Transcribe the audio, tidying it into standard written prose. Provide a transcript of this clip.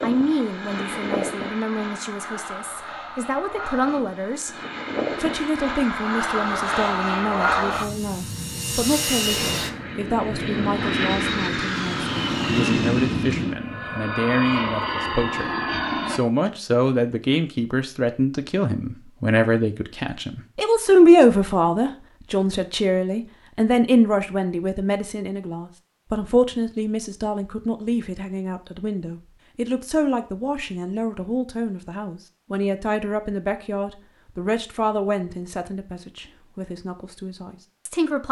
I mean, Wendy said nicely, remembering that she was hostess. Is that what they put on the letters? Such a little thing for Mr. and Mrs. Darling and Noah to recall now. But not so little, if that was to be Michael's last night in high school. He was a noted fisherman, and a daring and reckless poacher. So much so that the gamekeepers threatened to kill him whenever they could catch him. It will soon be over, Father, John said cheerily, and then in rushed Wendy with the medicine in a glass. But unfortunately Mrs. Darling could not leave it hanging out the window. It looked so like the washing and lowered the whole tone of the house. When he had tied her up in the backyard, the wretched father went and sat in the passage, with his knuckles to his eyes. Tink replied